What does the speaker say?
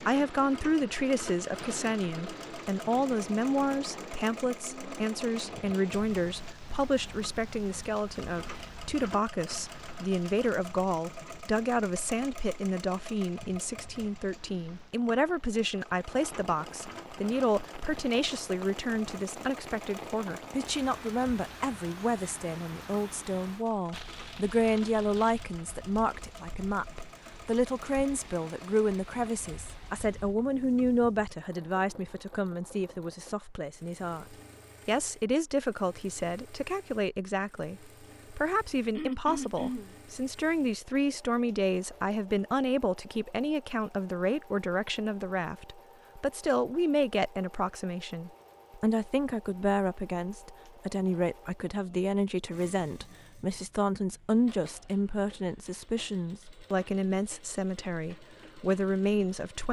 I have gone through the treatises of Cassanion, and all those memoirs, pamphlets, answers, and rejoinders published respecting the skeleton of Teutobochus, the invader of Gaul, dug out of a sand pit in the Dauphiné in 1613. In whatever position I placed the box, the needle pertinaciously returned to this unexpected corner. Did she not remember every weather stain on the old stone wall, the grey and yellow lichens that marked it like a map, the little cranespill that grew in the crevices? I said a woman who knew no better had advised me for to come and see if there was a soft place in his heart. Yes, it is difficult, he said, to calculate exactly. Perhaps even impossible, since during these 3 stormy days I have been unable to keep any account of the rate or direction of the raft. But still, we may get an approximation. And I think I could bear up against, at any rate I could have the energy to resent, Mrs. Thornton's unjust, impertinent suspicions. Like an immense cemetery, where the remains of